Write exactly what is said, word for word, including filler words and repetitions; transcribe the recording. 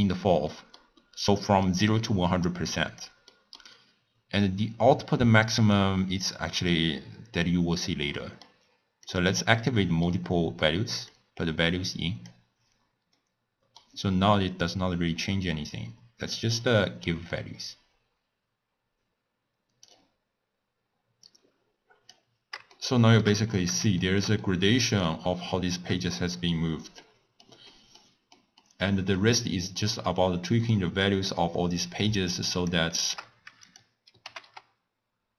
in the fourth, so from zero to one hundred percent. And the output maximum is actually that you will see later. So let's activate multiple values, put the values in. So now it does not really change anything. Let's just uh, give values. So now you basically see there is a gradation of how these pages has been moved. And the rest is just about tweaking the values of all these pages so that